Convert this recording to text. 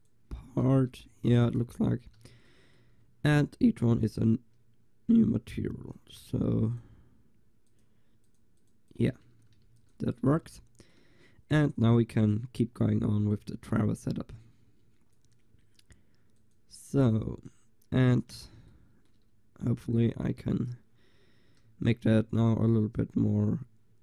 part. Yeah, it looks like. And each one is a new material. So yeah, that works. And now we can keep going on with the travel setup. So, and hopefully I can make that now a little bit more